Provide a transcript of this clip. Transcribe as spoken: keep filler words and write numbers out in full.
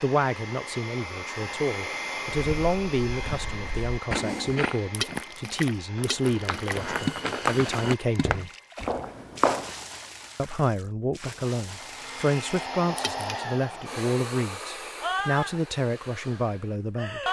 The wag had not seen any vulture at all, but it had long been the custom of the young Cossacks in the cordon to tease and mislead Uncle Eroshka every time he came to them. Up higher and walked back alone, throwing swift glances now to the left at the wall of reeds, now to the Terek rushing by below the bank.